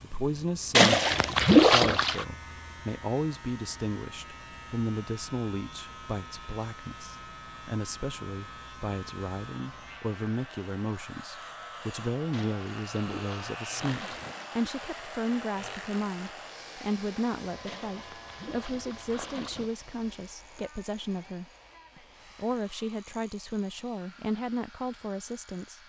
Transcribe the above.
The poisonous scent of chlorophyll may always be distinguished from the medicinal leech by its blackness, and especially by its writhing or vermicular motions, which very nearly resemble those of a snake. And she kept firm grasp of her mind, and would not let the fright, of whose existence she was conscious, get possession of her. Or if she had tried to swim ashore, and had not called for assistance,